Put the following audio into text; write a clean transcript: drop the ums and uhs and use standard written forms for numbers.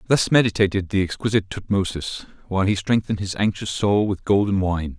Thus meditated the exquisite Thutmosis, while he strengthened his anxious soul with golden wine.